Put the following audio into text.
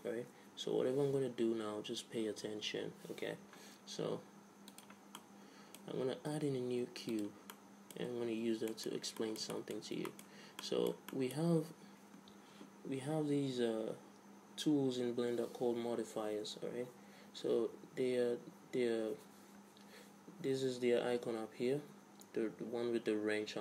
right? So whatever I'm going to do now, just pay attention, okay? So I'm going to add in a new cube, and I'm going to use that to explain something to you. So we have these tools in Blender called modifiers, alright? So this is their icon up here, the one with the wrench